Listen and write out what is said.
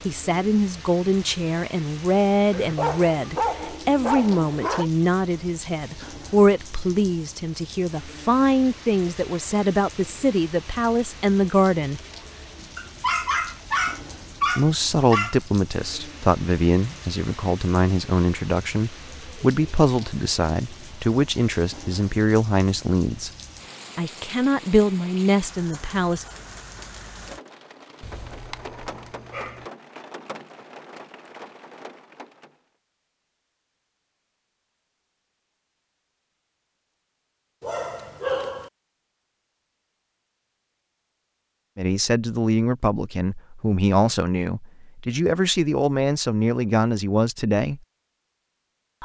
He sat in his golden chair and read and read. Every moment he nodded his head, for it pleased him to hear the fine things that were said about the city, the palace, and the garden. Most subtle diplomatist, thought Vivian, as he recalled to mind his own introduction, would be puzzled to decide to which interest His Imperial Highness leans. I cannot build my nest in the palace. He said to the leading Republican, whom he also knew, "Did you ever see the old man so nearly gone as he was today?"